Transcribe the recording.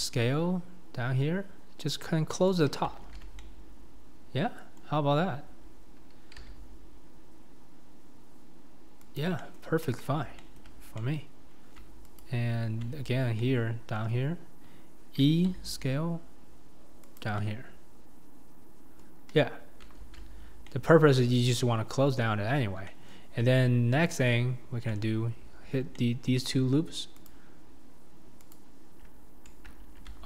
scale down here, just kind of close the top. Yeah, how about that? Yeah, perfect, fine for me. And again here, down here, E scale down here. Yeah, the purpose is you just want to close down it anyway. And then next thing we're gonna do, hit these two loops.